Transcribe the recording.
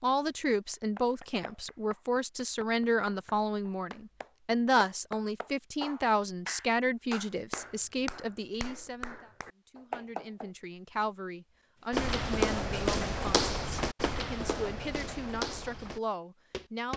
All the troops in both camps were forced to surrender on the following morning, and thus only 15,000 scattered fugitives escaped of the 87,200 infantry and cavalry under the command of the Roman consuls. The Picards, who had hitherto not struck a blow, now